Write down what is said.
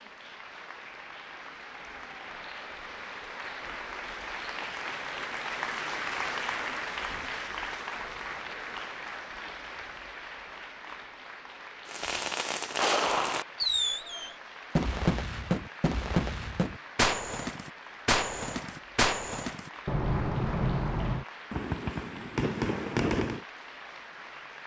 (no speech)